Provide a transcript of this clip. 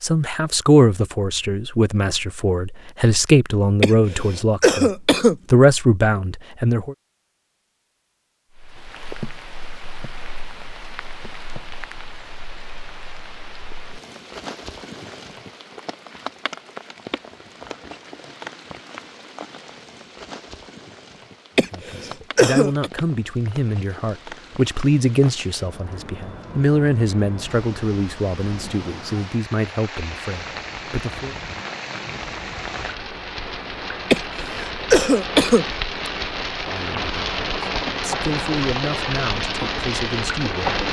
Some half-score of the Forresters, with Master Ford, had escaped along the road towards Locksley. The rest were bound, and their horses... And I will not come between him and your heart, which pleads against yourself on his behalf. Miller and his men struggled to release Robin and Stubley so that these might help in the fray. But skillfully enough now to take place against you.